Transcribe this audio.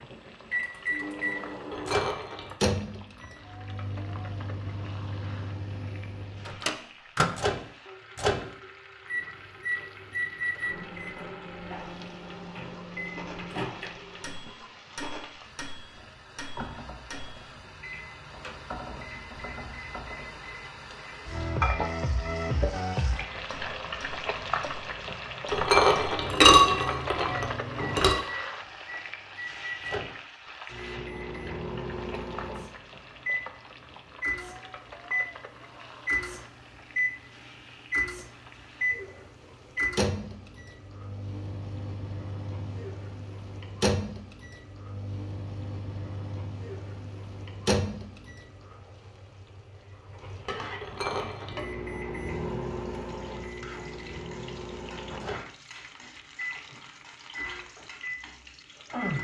(no speech)